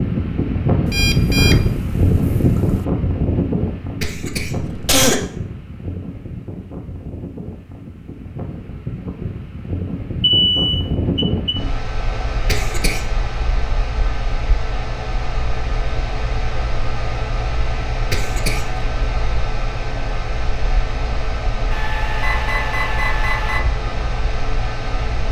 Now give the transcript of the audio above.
(no speech)